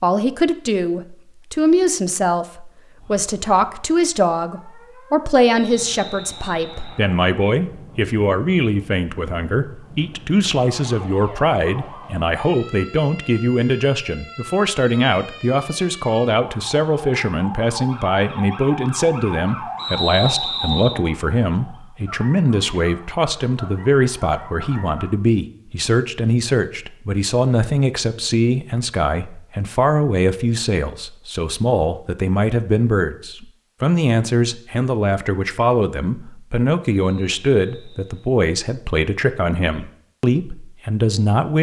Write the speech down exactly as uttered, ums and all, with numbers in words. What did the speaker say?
All he could do to amuse himself was to talk to his dog or play on his shepherd's pipe. Then, my boy, if you are really faint with hunger, eat two slices of your pride, and I hope they don't give you indigestion. Before starting out, the officers called out to several fishermen passing by in a boat and said to them, at last, and luckily for him, a tremendous wave tossed him to the very spot where he wanted to be. He searched and he searched, but he saw nothing except sea and sky, and far away a few sails, so small that they might have been birds. From the answers and the laughter which followed them, Pinocchio understood that the boys had played a trick on him. Sleep and does not wish